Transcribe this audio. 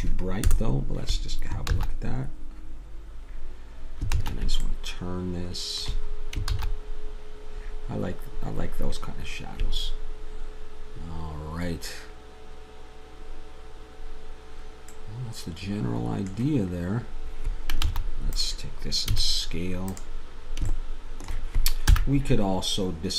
too bright though. Well, let's just have a look at that. And I just want to turn this. I like those kind of shadows. All right. Well, that's the general idea there. Let's take this and scale. We could also